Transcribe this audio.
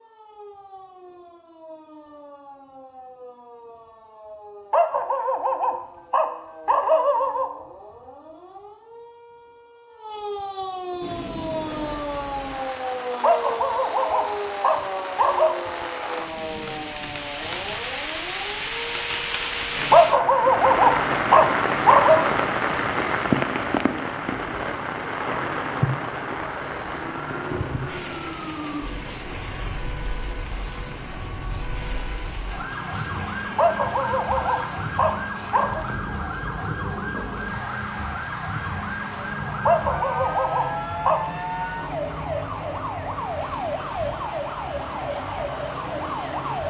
(no speech)